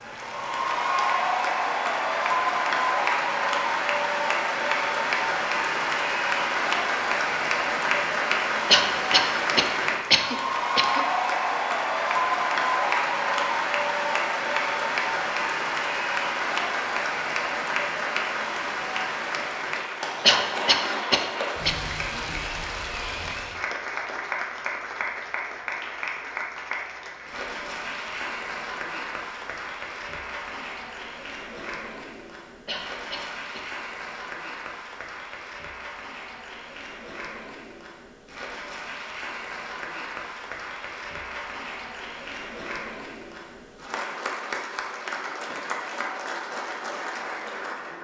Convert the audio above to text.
(no speech)